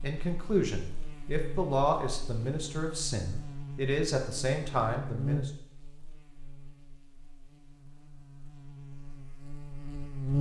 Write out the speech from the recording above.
In conclusion, if the law is the minister of sin, it is at the same time the minister